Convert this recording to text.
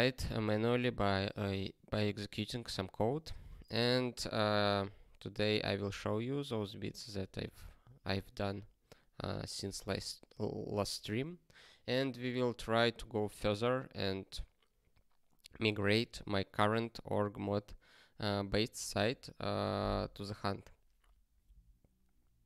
manually by executing some code, and today I will show you those bits that I've done since last stream, and we will try to go further and migrate my current org mod based site to the Hunt.